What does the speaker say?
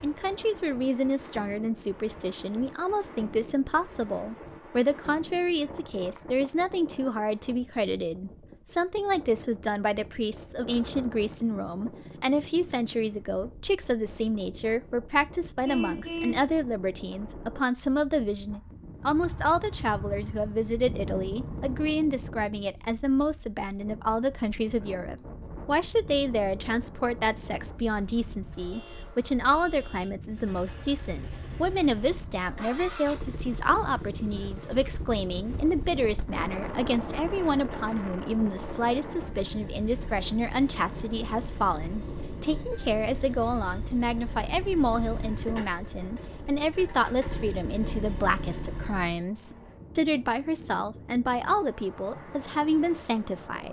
In countries where reason is stronger than superstition, we almost think this impossible. Where the contrary is the case, there is nothing too hard to be credited. Something like this was done by the priests of ancient Greece and Rome, and a few centuries ago, tricks of the same nature were practiced by the monks and other libertines upon some of the visionaries. Almost all the travelers who have visited Italy agree in describing it as the most abandoned of all the countries of Europe. Why should they there transport that sex beyond decency, which in all other climates is the most decent? Women of this stamp never fail to seize all opportunities of exclaiming, in the bitterest manner, against everyone upon whom even the slightest suspicion of indiscretion or unchastity has fallen, taking care as they go along to magnify every molehill into a mountain, and every thoughtless freedom into the blackest of crimes, considered by herself and by all the people as having been sanctified.